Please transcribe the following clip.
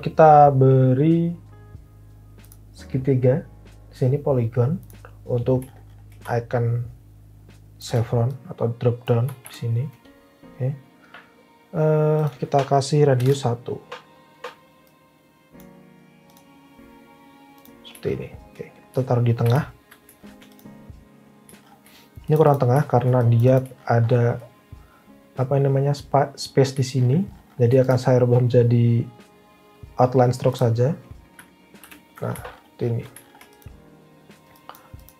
Kita beri segitiga di sini, poligon untuk icon chevron atau drop down di sini. Oke. Kita kasih radius 1 seperti ini. Oke, kita taruh di tengah. Ini kurang tengah karena dia ada space di sini, jadi akan saya rubah menjadi outline stroke saja. Nah, seperti ini.